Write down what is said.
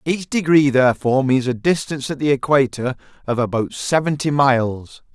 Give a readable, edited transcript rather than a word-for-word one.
Each degree therefore means a distance at the equator of about 70 miles.